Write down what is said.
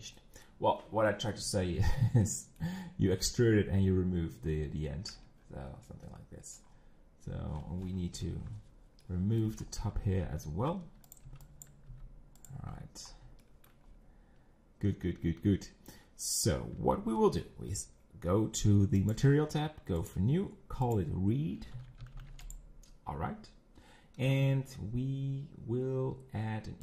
Well, what I tried to say is you extrude it and you remove the end. So something like this. So we need to remove the top here as well. All right. Good. So what we will do is go to the material tab, go for new, call it read. All right. And we will add an